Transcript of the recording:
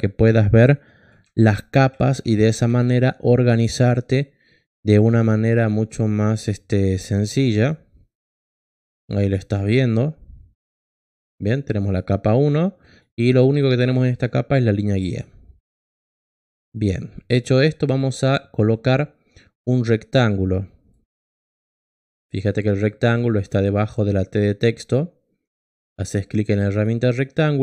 que puedas ver las capas y de esa manera organizarte de una manera mucho más sencilla. Ahí lo estás viendo. Bien, tenemos la capa 1 y lo único que tenemos en esta capa es la línea guía. Bien, hecho esto, vamos a colocar un rectángulo. Fíjate que el rectángulo está debajo de la T de texto. Haces clic en la herramienta rectángulo.